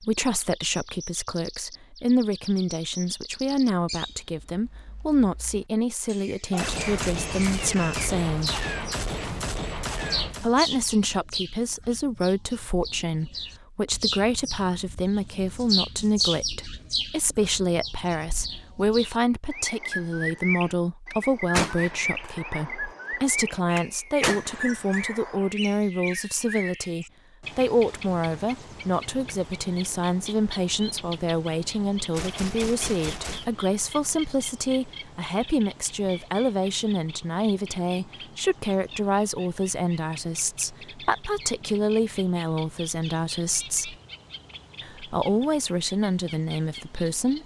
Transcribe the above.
We trust that the shopkeepers' clerks, in the recommendations which we are now about to give them, will not see any silly attempt to address them with smart sayings. Politeness in shopkeepers is a road to fortune, which the greater part of them are careful not to neglect, especially at Paris, where we find particularly the model of a well-bred shopkeeper. As to clients, they ought to conform to the ordinary rules of civility. They ought, moreover, not to exhibit any signs of impatience while they are waiting until they can be received. A graceful simplicity, a happy mixture of elevation and naivete should characterize authors and artists, but particularly female authors and artists. Are always written under the name of the person